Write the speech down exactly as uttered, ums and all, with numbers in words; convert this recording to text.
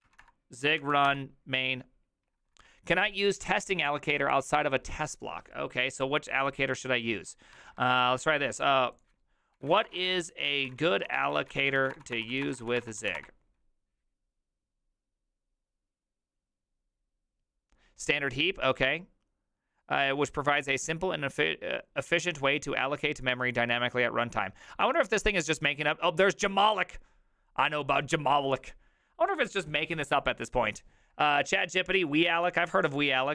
Zig run main. Cannot use testing allocator outside of a test block. Okay, so which allocator should I use? Uh, let's try this. Uh, what is a good allocator to use with Zig? Standard heap, okay. Uh, which provides a simple and efi uh, efficient way to allocate memory dynamically at runtime. I wonder if this thing is just making up. Oh, there's Jamalik. I know about Jamalik. I wonder if it's just making this up at this point. Uh, Chat Jippity, WeAlloc. I've heard of WeAlloc.